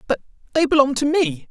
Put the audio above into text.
They belong to me.